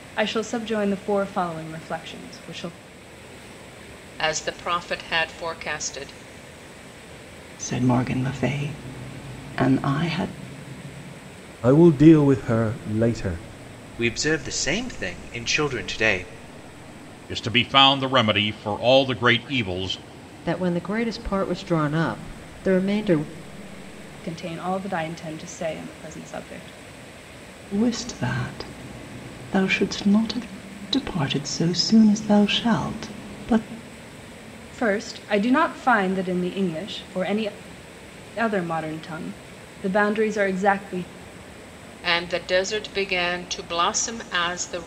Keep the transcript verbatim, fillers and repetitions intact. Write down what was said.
I shall subjoin the four following reflections, which shall... As the prophet had forecasted, said Morgan Le Fay, and I had... I will deal with her later. We observe the same thing in children today. Is to be found the remedy for all the great evils. That when the greatest part was drawn up, the remainder contain all that I intend to say on the present subject. Wist that thou shouldst not have departed so soon as thou shalt, but... First, I do not find that in the English, or any other modern tongue, the boundaries are exactly... And the desert began to blossom as the